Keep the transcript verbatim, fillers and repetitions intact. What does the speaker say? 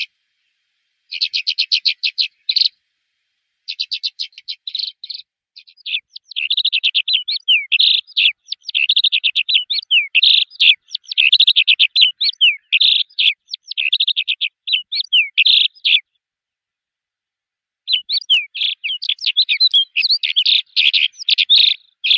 (no speech)